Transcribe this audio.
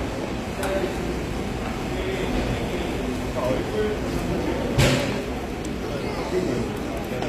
(no speech)